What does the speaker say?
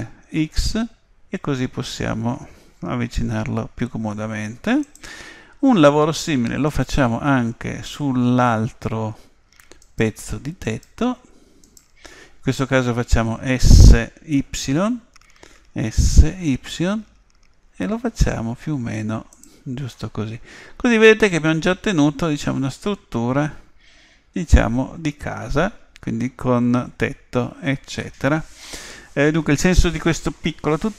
X e così possiamo avvicinarlo più comodamente. Un lavoro simile lo facciamo anche sull'altro pezzo di tetto. In questo caso facciamo SY e lo facciamo più o meno giusto così. Così vedete che abbiamo già ottenuto, diciamo, una struttura, diciamo, di casa, quindi con tetto eccetera. Dunque il senso di questo piccolo tutorial